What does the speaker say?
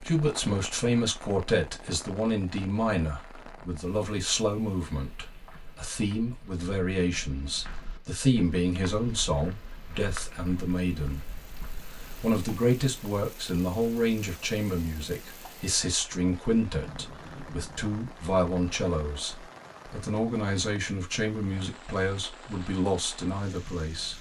Schubert's most famous quartet is the one in D minor, with the lovely slow movement, a theme with variations, the theme being his own song, Death and the Maiden. One of the greatest works in the whole range of chamber music is his string quintet, with 2 violoncellos, but an organization of chamber music players would be lost in either place.